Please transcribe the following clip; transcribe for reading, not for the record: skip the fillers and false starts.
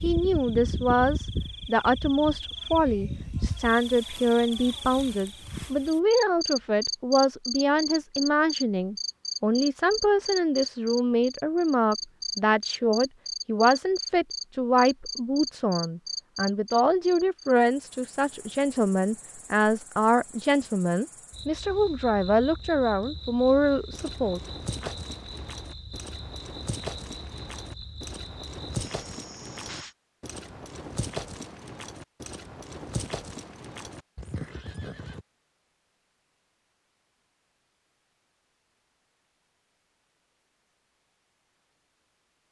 He knew this was the uttermost folly to stand up here and be pounded, but the way out of it was beyond his imagining. Only some person in this room made a remark that showed he wasn't fit to wipe boots on, and with all due deference to such gentlemen as are gentlemen, Mr. Hoopdriver looked around for moral support.